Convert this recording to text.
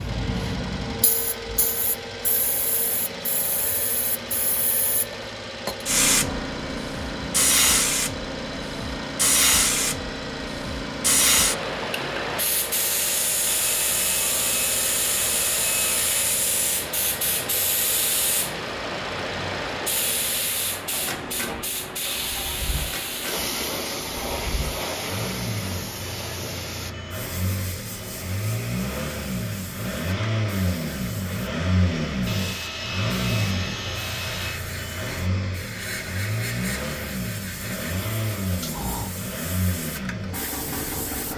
(no speech)